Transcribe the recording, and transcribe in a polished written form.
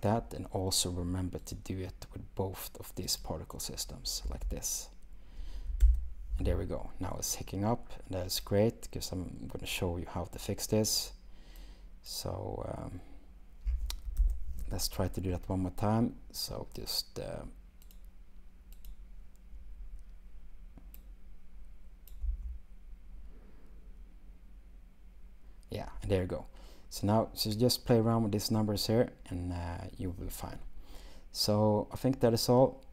that, and also remember to do it with both of these particle systems like this. And there we go. Now it's hicking up, and that's great because I'm going to show you how to fix this. So let's try to do that one more time. So just yeah, and there you go. So now just play around with these numbers here, and you will be fine. So I think that is all.